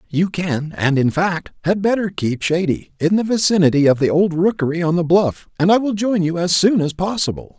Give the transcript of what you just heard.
You can, and in fact, had better keep shady, in the vicinity of the old rookery on the bluff, and I will join you as soon as possible.